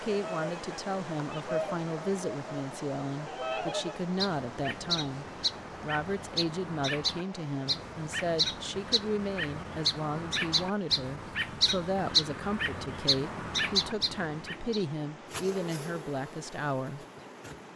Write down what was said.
Kate wanted to tell him of her final visit with Nancy Ellen, but she could not at that time. Robert's aged mother came to him and said she could remain as long as he wanted her, so that was a comfort to Kate, who took time to pity him even in her blackest hour.